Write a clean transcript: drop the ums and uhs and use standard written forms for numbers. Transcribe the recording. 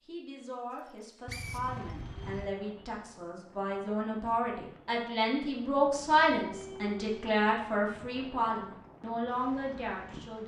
He dissolved his first parliament and levied taxes by his own authority. At length he broke silence and declared for a free parliament. No longer dared to show